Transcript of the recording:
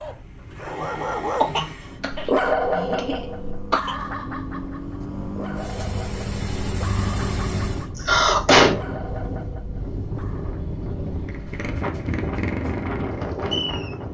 (no speech)